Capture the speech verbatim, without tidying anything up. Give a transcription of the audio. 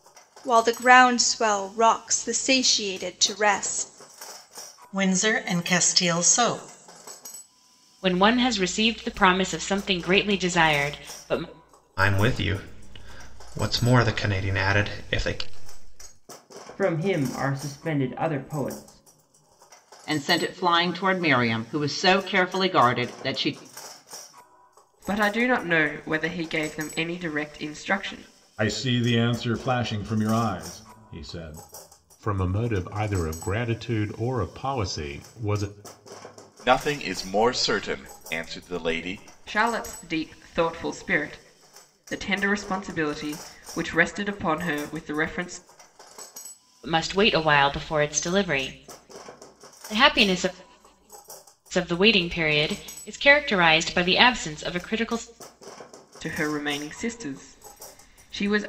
while the groundswell rocks the satiated to rest. Windsor and Castile soap. When one has received the promise of something greatly desired, but... I'm with you. What's more, the Canadian added, if they... From him are suspended other poets. And sent it flying toward Miriam, who was so carefully guarded that she... But I do not know whether he gave them any direct instruction. I see the answer flashing from your eyes, he said. From a motive either of gratitude or of policy, was it... Nothing is more certain, answered the lady. Charlotte's deep, thoughtful spirit, the tender responsibility which rested upon her with the reference... must wait a while before its delivery. The happiness of, of the waiting period is characterized by the absence of a critical... To her remaining sisters. She was